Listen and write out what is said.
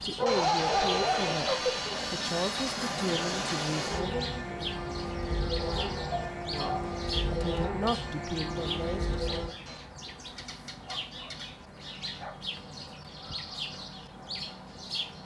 to all who appeared from it. The charge was determined to reasonable, but they did not depend on Moses.